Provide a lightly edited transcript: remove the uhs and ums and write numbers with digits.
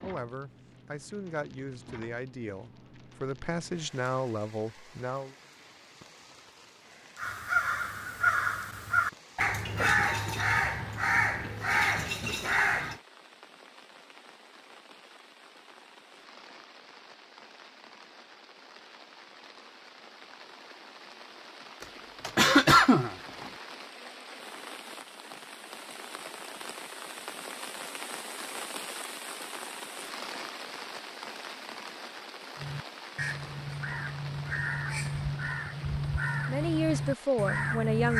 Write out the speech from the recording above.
However, I soon got used to the ideal for the passage now level now. Many years before, when a young